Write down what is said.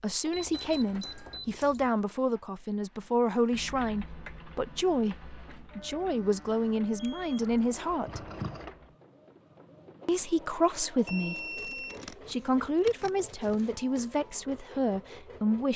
As soon as he came in, he fell down before the coffin as before a holy shrine, but joy was glowing in his mind and in his heart. "Is he cross with me?" She concluded from his tone that he was vexed with her and wished